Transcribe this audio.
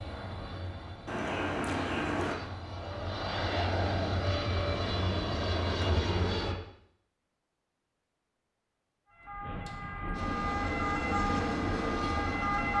(no speech)